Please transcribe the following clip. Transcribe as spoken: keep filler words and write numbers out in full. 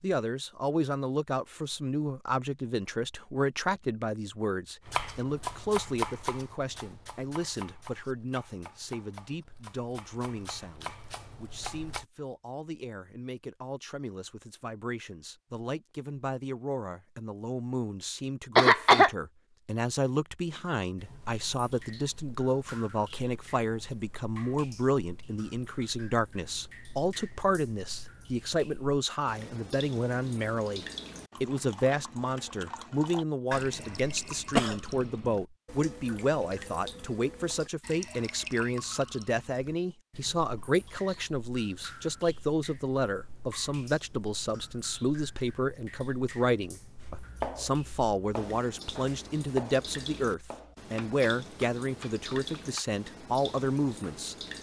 The others, always on the lookout for some new object of interest, were attracted by these words and looked closely at the thing in question. I listened, but heard nothing save a deep, dull droning sound, which seemed to fill all the air and make it all tremulous with its vibrations. The light given by the aurora and the low moon seemed to grow fainter, and as I looked behind, I saw that the distant glow from the volcanic fires had become more brilliant in the increasing darkness. All took part in this. The excitement rose high, and the betting went on merrily. It was a vast monster, moving in the waters against the stream and toward the boat. Would it be well, I thought, to wait for such a fate and experience such a death agony? He saw a great collection of leaves, just like those of the letter, of some vegetable substance smooth as paper and covered with writing. Some fall where the waters plunged into the depths of the earth, and where, gathering for the terrific descent, all other movements,